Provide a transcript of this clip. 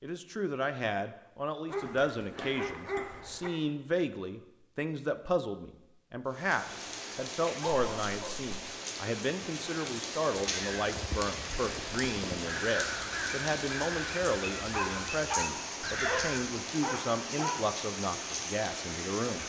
It is true that I had, on at least a dozen occasions, seen vaguely things that puzzled me, and perhaps had felt more than I had seen. I had been considerably startled when the lights burnt first green and then red, but had been momentarily under the impression that the change was due to some influx of noxious gas into the room.